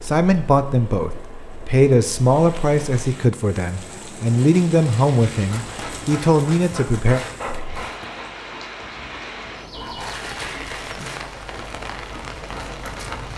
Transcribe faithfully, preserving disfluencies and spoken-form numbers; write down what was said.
Simon bought them both, paid as small a price as he could for them, and leading them home with him, he told Nina to prepare